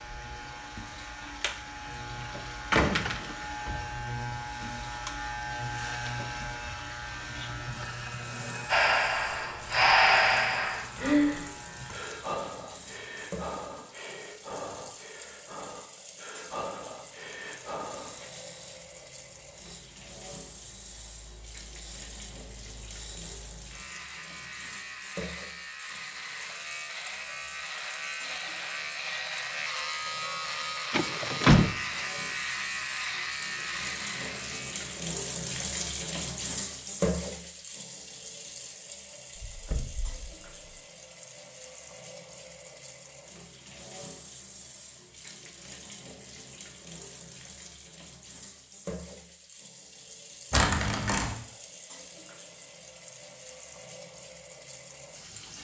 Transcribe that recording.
(no speech)